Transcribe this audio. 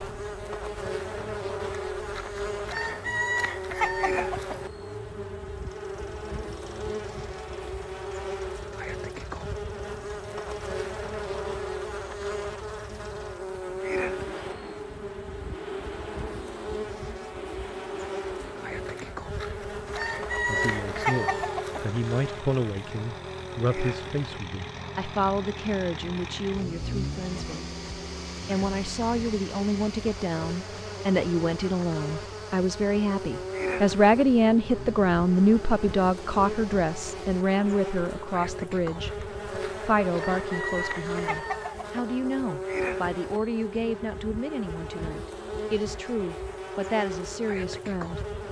Cállate, Kiko. Miren. Cállate, Kiko. As he wakes up, then he might follow Waking, rub his face with you. I followed the carriage in which you and your 3 friends went. And when I saw you were the only one to get down, and that you went in alone, I was very happy. As Raggedy Ann hit the ground, the new puppy dog caught her dress and ran with her across the bridge, Fido barking close behind her. How do you know? By the order you gave not to admit anyone tonight. It is true, but that is a serious friend.